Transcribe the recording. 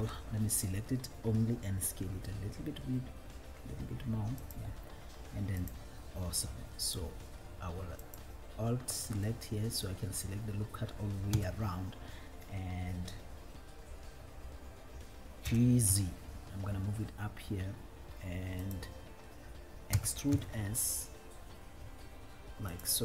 let me select it only and scale it a little bit more, yeah. And then awesome. So I will alt select here so I can select the loop cut all the way around, and GZ, I'm gonna move it up here and extrude as like so.